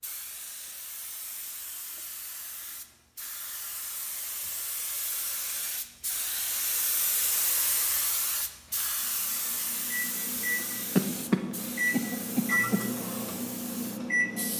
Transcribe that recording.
(no speech)